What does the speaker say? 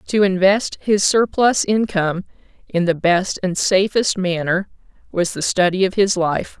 to invest his surplus income in the best and safest manner was the study of his life.